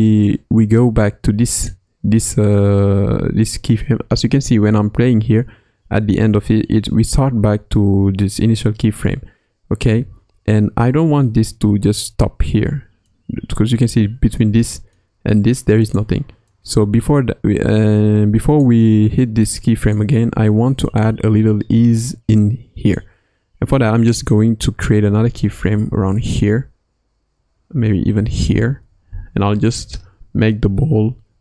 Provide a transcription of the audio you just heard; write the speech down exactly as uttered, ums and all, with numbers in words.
we go back to this this uh, this keyframe, as you can see when I'm playing here, at the end of it, it we start back to this initial keyframe. Okay, and I don't want this to just stop here, because you can see between this and this there is nothing. So before that, uh, before we hit this keyframe again, I want to add a little ease in here. And for that, I'm just going to create another keyframe around here, maybe even here, and I'll just make the ball